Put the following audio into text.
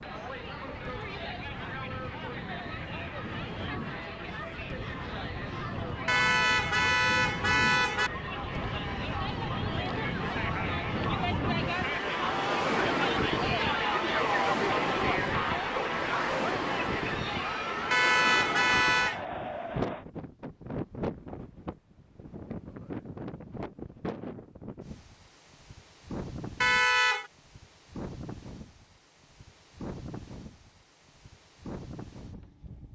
(no speech)